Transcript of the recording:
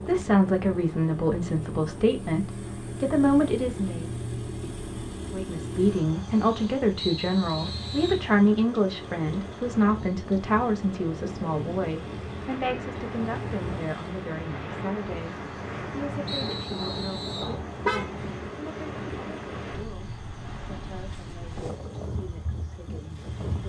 This sounds like a reasonable and sensible statement, yet the moment it is made, quite misleading and altogether too general. We have a charming English friend who has not been to the tower since he was a small boy, and begs us to conduct him there on the very next Saturday. He is afraid that she won't know